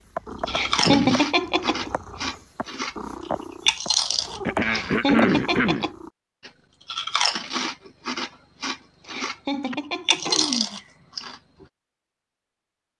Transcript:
(no speech)